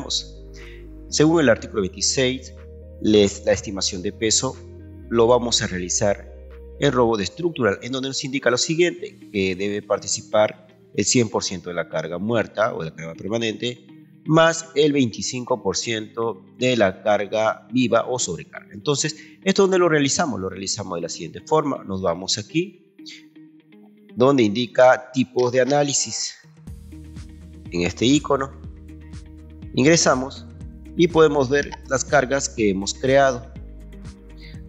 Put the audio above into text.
Según el artículo 26, la estimación de peso lo vamos a realizar en robot estructural, en donde nos indica lo siguiente, que debe participar el 100% de la carga muerta o de la carga permanente, más el 25% de la carga viva o sobrecarga. Entonces, ¿esto dónde lo realizamos? Lo realizamos de la siguiente forma. Nos vamos aquí, donde indica tipos de análisis. En este icono, ingresamos y podemos ver las cargas que hemos creado.